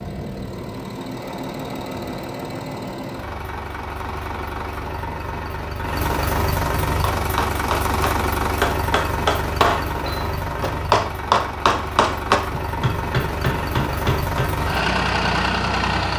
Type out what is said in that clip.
(no speech)